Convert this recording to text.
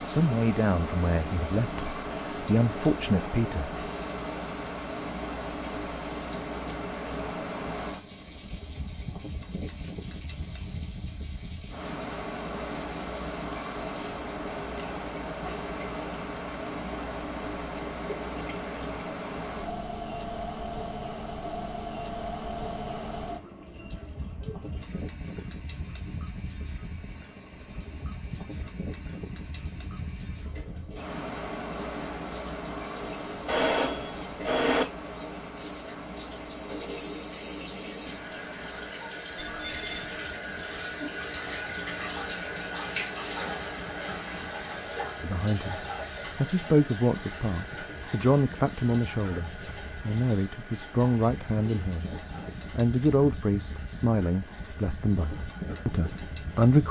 Some way down from where he had left it, the unfortunate Peter. Behind him, as he spoke of what would pass, Sir John clapped him on the shoulder, and Mary took his strong right hand in hers, and the good old priest, smiling, blessed them both.